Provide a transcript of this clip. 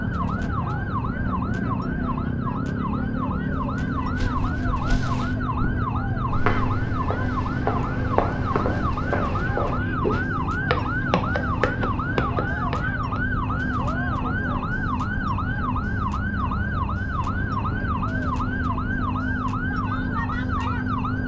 (no speech)